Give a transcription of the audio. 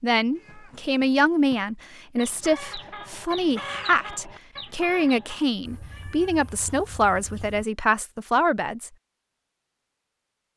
Then came a young man in a stiff, funny hat, carrying a cane, beating up the snowflowers with it as he passed the flower beds.